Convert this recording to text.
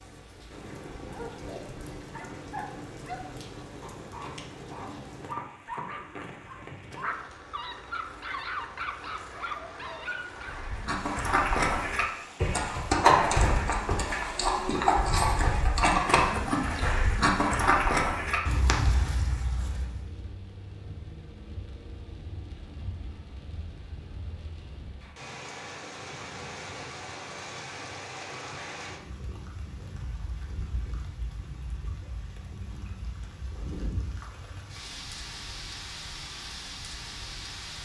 (no speech)